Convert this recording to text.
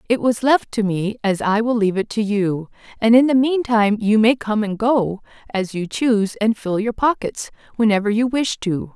It was left to me, as I will leave it to you, and in the meantime you may come and go, as you choose, and fill your pockets, whenever you wish to.